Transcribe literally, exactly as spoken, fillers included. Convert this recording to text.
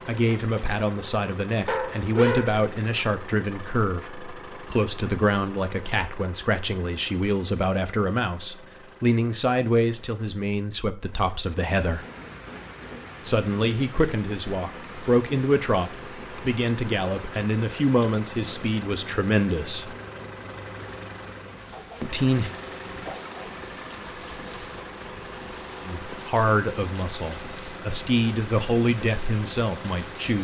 I gave him a pat on the side of the neck, and he went about in a sharp-driven curve, close to the ground like a cat when scratchingly she wheels about after a mouse, leaning sideways till his mane swept the tops of the heather. Suddenly he quickened his walk, broke into a trot, began to gallop, and in a few moments his speed was tremendous. Teen hard of muscle, a steed the holy Death himself might choose